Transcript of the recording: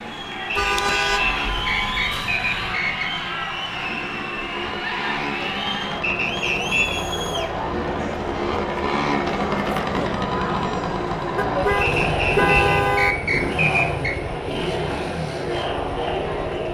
(no speech)